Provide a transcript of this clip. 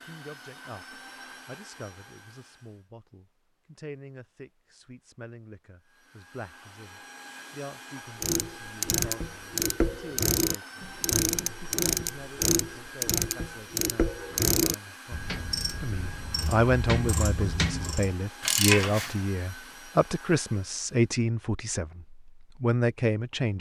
Picking the object up, I discovered it was a small bottle containing a thick, sweet-smelling liquor as black as ink. The Archdeacon used For me, I went on with my business as bailiff year after year, up to Christmas 1847, when there came a change